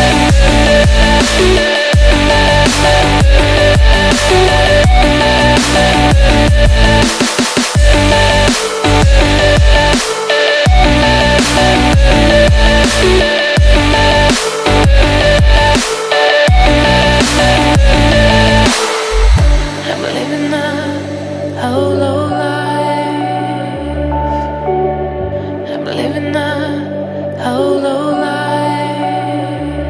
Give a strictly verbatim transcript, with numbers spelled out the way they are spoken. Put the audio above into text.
living a whole low life.